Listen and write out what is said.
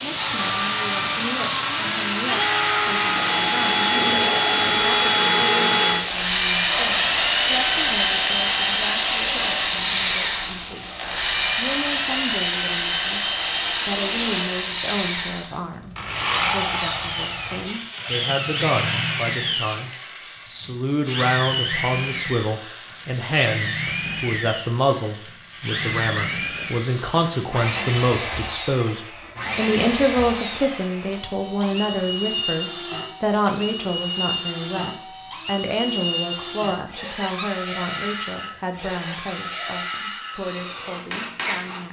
Mas ini alhamdulillah tiba-tiba aku beberapa teman menanyakan siapa dari keluarga aku itu akan ada itu. You may someday, Ramsey, but I didn't make its own pair of arms, said Dr. Wolfsbane. They had begun, by this time, slewed round upon the swivel, and Hans, who was at the muzzle with the rammer, was in consequence the most exposed. In the intervals of kissing they told one another in whispers that Aunt Rachel was not very well, and Angela woke Flora to tell her that Aunt Rachel had brown coats also. Quoted Colby, starring